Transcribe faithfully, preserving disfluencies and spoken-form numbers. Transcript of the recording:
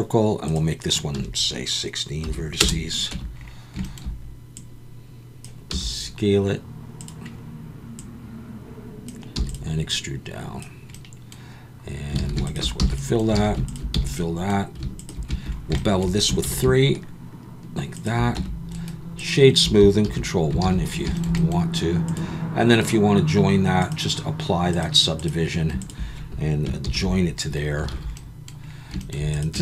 circle, and we'll make this one say sixteen vertices. Scale it and extrude down. And well, I guess we'll have to fill that, fill that. We'll bevel this with three, like that. Shade smooth and control one if you want to. And then if you want to join that, just apply that subdivision and join it to there. And